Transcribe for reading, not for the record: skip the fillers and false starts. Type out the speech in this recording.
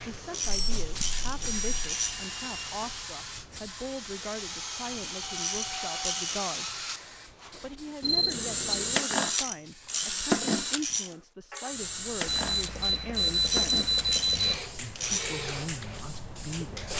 With such ideas, half ambitious and half awestruck, had Bold regarded the silent-looking workshop of the gods. But he had never yet by word or sign attempted to influence the slightest word of his unerring friend. "These people may not be there,"